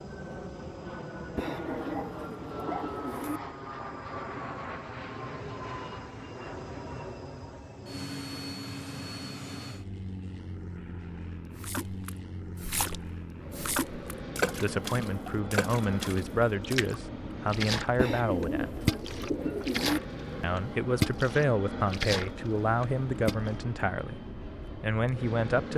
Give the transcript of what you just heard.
Disappointment proved an omen to his brother Judas how the entire battle would end. It was to prevail with Pompey to allow him the government entirely, and when he went up to